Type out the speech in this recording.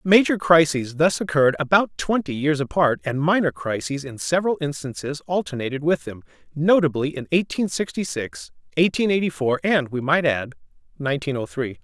Major crises thus occurred about 20 years apart, and minor crises in several instances alternated with them, notably in 1866, 1884, and, we might add, 1903.